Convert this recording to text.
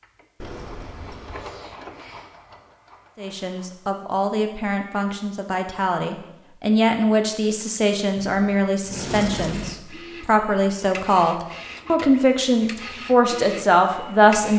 Cessations of all the apparent functions of vitality, and yet in which these cessations are merely suspensions, properly so called. Conviction forced itself thus